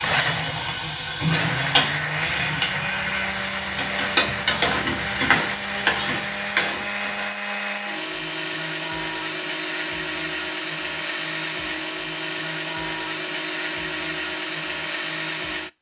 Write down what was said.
(no speech)